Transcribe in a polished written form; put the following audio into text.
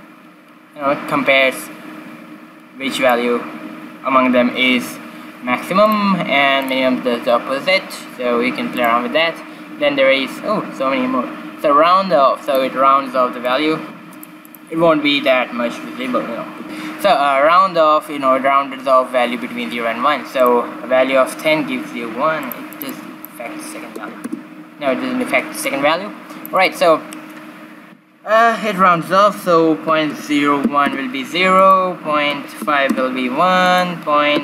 compares which value among them is maximum, and minimum does the opposite, so we can play around with that. Then there is so many more. So round off, so it rounds off the value. It won't be that much visible, So round off, rounded off value between 0 and 1. So a value of 10 gives you 1. It doesn't affect the second value. No, it doesn't affect the second value. Alright, so it rounds off, so 0.01 will be 0, 0.5 will be 1,